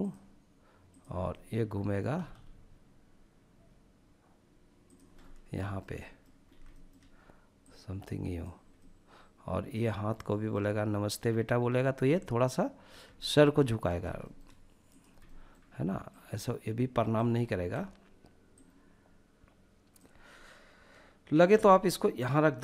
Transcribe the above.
और ये घूमेगा यहाँ पे समथिंग यूँ, और ये हाथ को भी बोलेगा नमस्ते बेटा बोलेगा, तो ये थोड़ा सा सर को झुकाएगा, है ना, ऐसा ये भी प्रणाम नहीं करेगा। लगे तो आप इसको यहाँ रख